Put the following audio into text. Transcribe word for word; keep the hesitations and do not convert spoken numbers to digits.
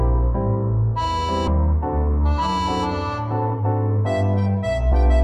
(no speech)